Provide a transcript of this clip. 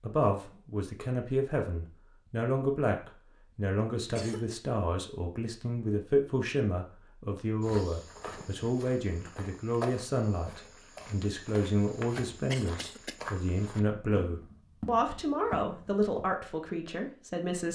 Above was the canopy of heaven, no longer black, no longer studded with stars or glistening with the fitful shimmer of the aurora, but all radiant with the glorious sunlight and disclosing all the splendours of the infinite blue. "Off tomorrow, the little artful creature," said Mrs.